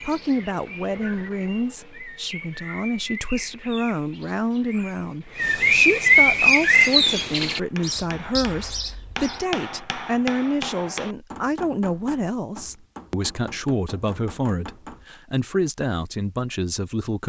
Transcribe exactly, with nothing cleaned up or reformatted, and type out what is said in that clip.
"Talking about wedding rings," she went on, as she twisted her own round and round, "she's got all sorts of things written inside hers, the date and their initials and I don't know what else." Was cut short above her forehead and frizzed out in bunches of little